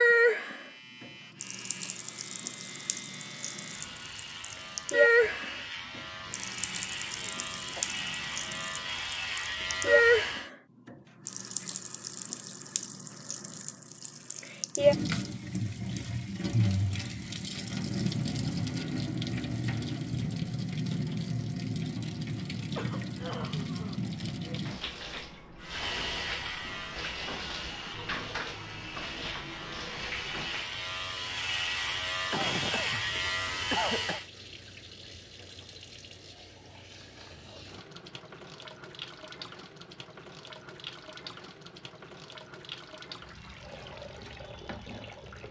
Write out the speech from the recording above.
(no speech)